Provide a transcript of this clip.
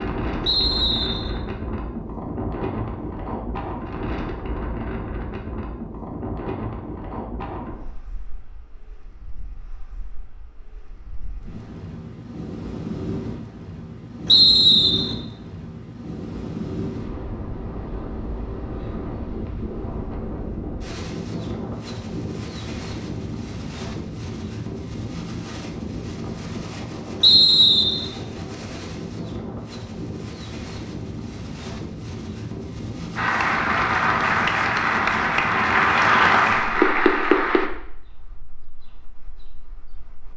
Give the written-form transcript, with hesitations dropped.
(no speech)